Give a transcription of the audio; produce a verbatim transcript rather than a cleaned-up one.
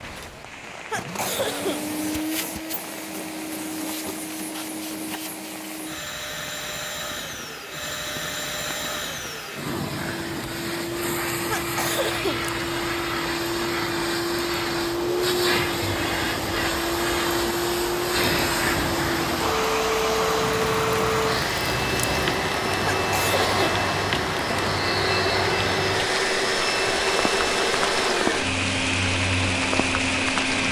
(no speech)